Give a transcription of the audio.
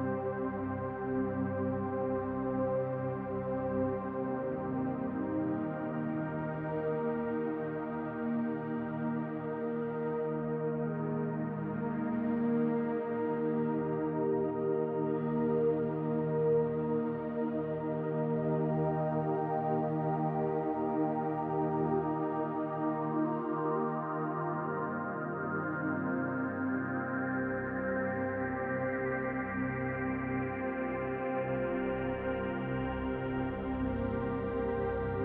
(no speech)